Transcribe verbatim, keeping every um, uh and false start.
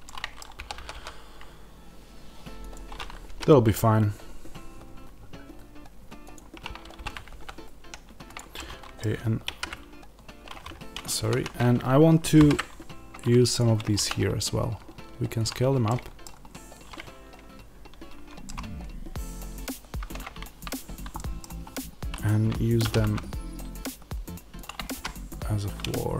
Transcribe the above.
They'll be fine. Okay, and sorry, and I want to use some of these here as well. We can scale them up. And use them as a floor.